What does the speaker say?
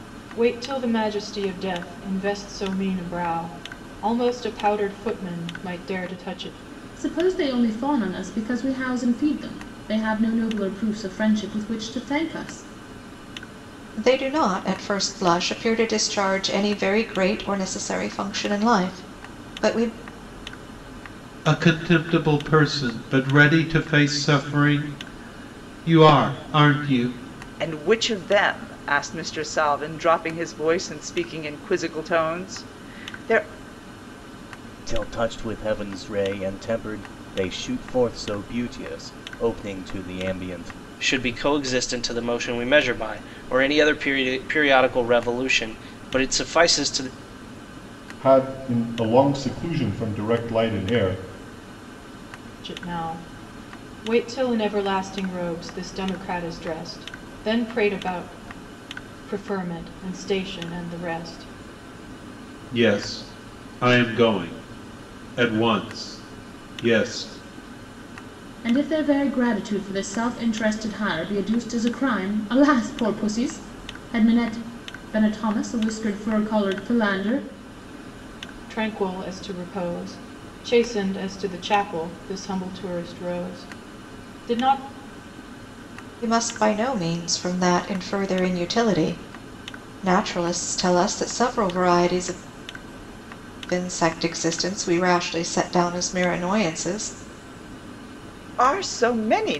Wait till the majesty of death invests so mean a brow. Almost a powdered footman might dare to touch it. Suppose they only fawn on us because we house and feed them. They have no nobler proofs of friendship with which to thank us. They do not, at first blush, appear to discharge any very great or necessary function in life. But we... A contemptible person, but ready to face suffering? You are, aren't you? And which of them? Asked Mr. Salvin, dropping his voice and speaking in quizzical tones. Till touched with heaven's ray and tempered, they shoot forth so beauteous, opening to the ambient. Should be coexistent to the motion we measure by, or any other periodical revolution, but it suffices to... Had, in a long seclusion from direct light and air... Now, wait till in everlasting robes this democrat is dressed, then prate about preferment and station and the rest. Yes, I am going. At once. Yes. And if their very gratitude for this self-interested hire be adduced as a crime, alas, poor pussies! Had Minette been a Thomas, a whiskered, fur-collared philander? Tranquil as to repose, chastened as to the chapel, this humble tourist rose. Did not... We must by no means from that infer their inutility. Naturalists tell us that several varieties of insect existence we rashly set down as mere annoyances. Are so many